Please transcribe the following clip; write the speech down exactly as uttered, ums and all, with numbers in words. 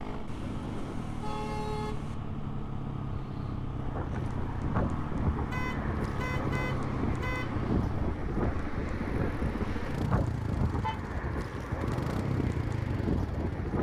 (no speech)